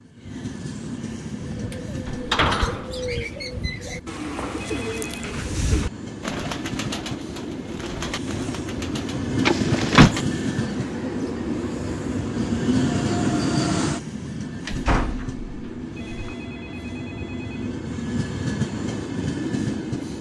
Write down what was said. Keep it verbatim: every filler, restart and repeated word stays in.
(no speech)